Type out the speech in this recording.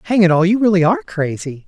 Hang it all, you really are crazy.